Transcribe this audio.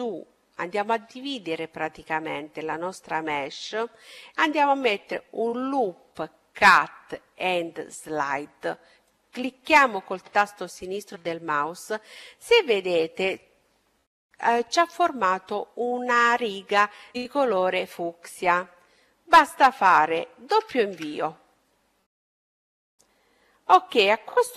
andiamo a dividere praticamente la nostra mesh, andiamo a mettere un loop cut and slide, clicchiamo col tasto sinistro del mouse. Se vedete ci ha formato una riga di colore fucsia, basta fare doppio invio. Ok, a questo